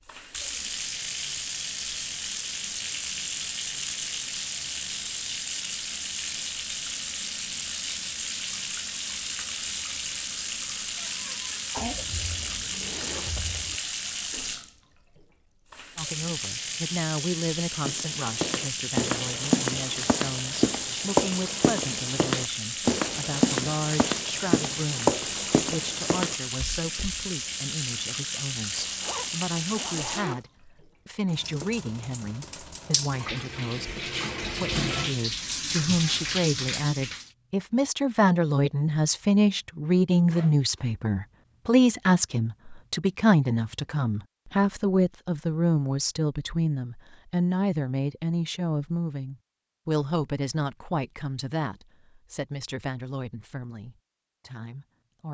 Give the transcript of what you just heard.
Over, but now we live in a constant rush, Mr. Van der Luyden and measured stones, looking with pleasant deliberation about the large, shrouded room, which to Archer was so complete an image of its owners. But I hope you had finished your reading, Henry, his wife interposed. To whom she gravely added, if Mr. Van der Luyden has finished reading the newspaper, please ask him to be kind enough to come. Half the width of the room was still between them, and neither made any show of moving. "We'll hope it has not quite come to that," said Mr. Van der Luyden firmly. "Time